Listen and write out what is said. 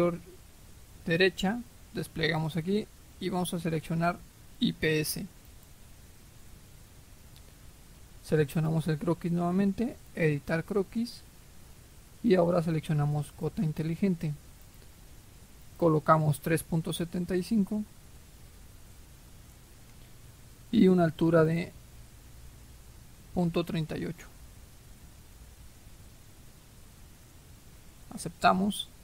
derecha, desplegamos aquí y vamos a seleccionar IPS. Seleccionamos el croquis nuevamente, editar croquis y ahora seleccionamos cota inteligente. Colocamos 3.75 y una altura de 0.38. Aceptamos